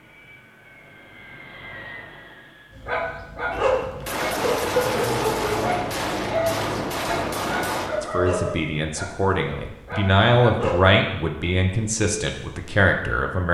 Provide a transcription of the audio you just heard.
For his obedience accordingly. Denial of the right would be inconsistent with the character of America.